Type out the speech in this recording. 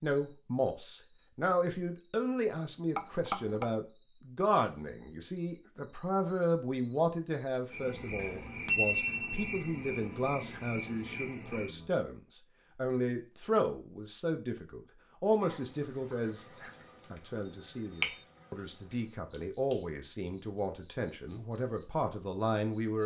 No, moss. Now, if you'd only ask me a question about gardening, you see, the proverb we wanted to have, first of all, was people who live in glass houses shouldn't throw stones. Only throw was so difficult, almost as difficult as, I turned to Celia, orders to D Company always seemed to want attention, whatever part of the line we were